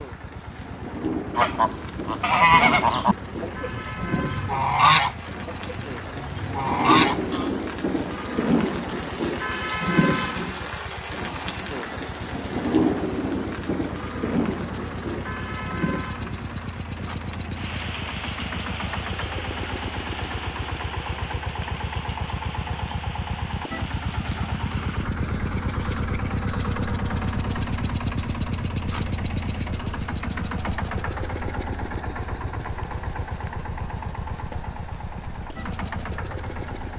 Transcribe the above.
(no speech)